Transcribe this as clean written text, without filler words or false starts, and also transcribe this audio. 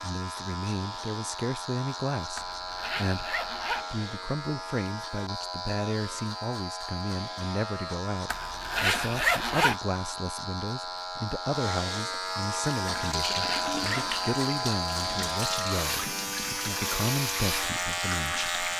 and as it remained there was scarcely any glass, and through the crumbling frames by which the bad air seemed always to come in and never to go out, I saw through other glassless windows into other houses in a similar condition, and looked giddily down into a wretched yard, which was the common death heap of the mansion.